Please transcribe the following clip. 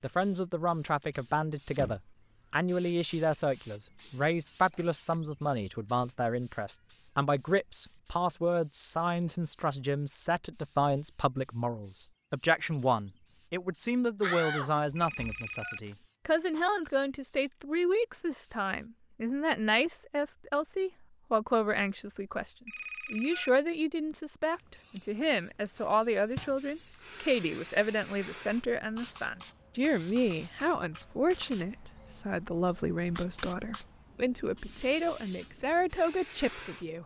the Friends of the Rum Traffic have banded together, annually issue their circulars, raise fabulous sums of money to advance their interests, and by grips, passwords, signs, and stratagems set at defiance public morals. Objection 1. It would seem that the will desires nothing of necessity. Cousin Helen's going to stay 3 weeks this time. Isn't that nice? Asked Elsie, while Clover anxiously questioned. Are you sure that you didn't suspect? And to him, as to all the other children, Katie was evidently the center and the sun. Dear me, how unfortunate, sighed the lovely Rainbow's daughter. Into a potato and make Saratoga chips of you.